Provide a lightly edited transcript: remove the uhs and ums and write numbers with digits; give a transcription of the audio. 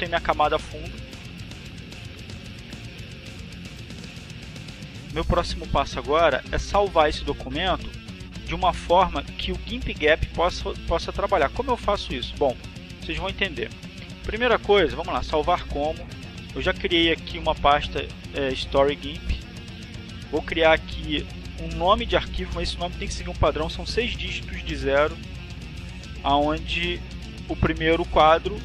botei minha camada a fundo. Meu próximo passo agora é salvar esse documento de uma forma que o GIMP Gap possa trabalhar. Como eu faço isso? Bom, vocês vão entender. Primeira coisa, vamos lá, salvar como. Eu já criei aqui uma pasta Story GIMP. Vou criar aqui um nome de arquivo, mas esse nome tem que seguir um padrão, são 6 dígitos de 0, aonde o primeiro quadro